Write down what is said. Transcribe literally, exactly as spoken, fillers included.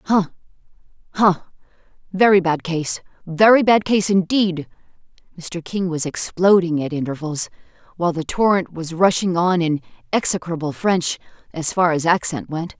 Huh. Huh. Very bad case. Very bad case indeed. Mister King was exploding at intervals, while the torrent was rushing on in execrable French, as far as accent went.